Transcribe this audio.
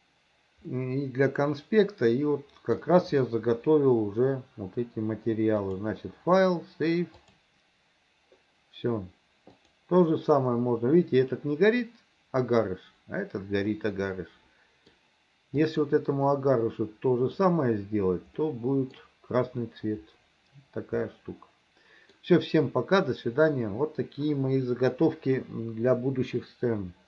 и для конспекта. И вот как раз я заготовил уже вот эти материалы. Значит, файл, save. Все. То же самое можно. Видите, этот не горит агарыш, а этот горит агарыш. Если вот этому агарышу то же самое сделать, то будет красный цвет. Такая штука. Все, всем пока, до свидания. Вот такие мои заготовки для будущих сцен.